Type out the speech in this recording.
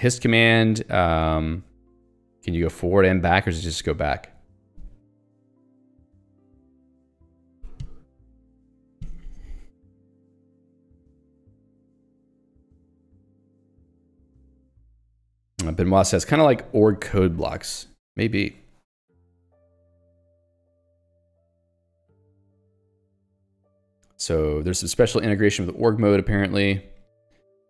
His command, can you go forward and back, or does it just go back? Benoit says, kind of like org code blocks. Maybe. So there's some special integration with org mode, apparently.